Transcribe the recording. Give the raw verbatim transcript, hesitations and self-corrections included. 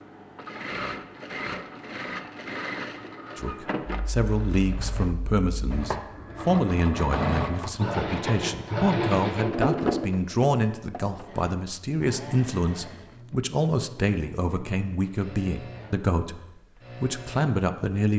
took several leagues from Pirmesens, formerly enjoyed a magnificent reputation. Poor Karl had doubtless been drawn into the gulf by the mysterious influence which almost daily overcame weaker being. The goat, which clambered up the nearly